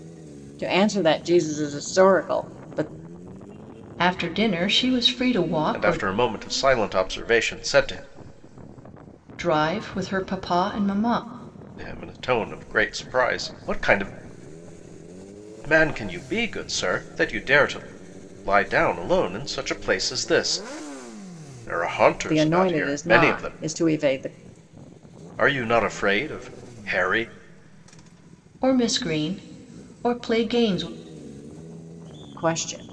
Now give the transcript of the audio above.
To answer that, Jesus is historical, but... After dinner, she was free to walk, and after a moment of silent observation, said to him, drive with her papa and mamma. To him in a tone of great surprise, what kind of man can you be, good sir, that you dare to lie down alone in such a place as this? There are haunters about here, many of them. Is to evade the... Are you not afraid of Harry? Or Miss Green? Or play games? Question.